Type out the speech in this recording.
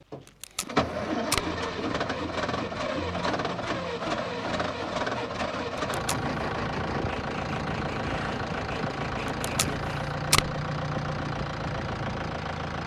(no speech)